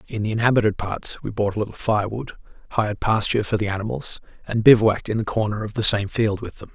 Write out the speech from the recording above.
In the inhabited parts, we bought a little firewood, hired pasture for the animals, and bivouacked in the corner of the same field with them.